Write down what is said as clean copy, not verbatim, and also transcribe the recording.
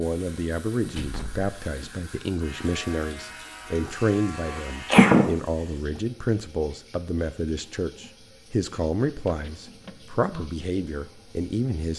one of the Aborigines baptized by the English missionaries and trained by them in all the rigid principles of the Methodist Church. His calm replies, proper behavior, and even his